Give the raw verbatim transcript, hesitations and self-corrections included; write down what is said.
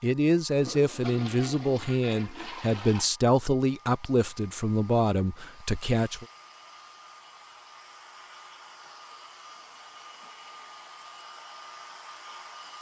It is as if an invisible hand had been stealthily uplifted from the bottom to catch